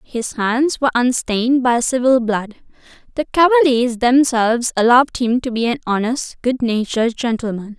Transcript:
His hands were unstained by civil blood. The Cavaliers themselves allowed him to be an honest, good-natured gentleman.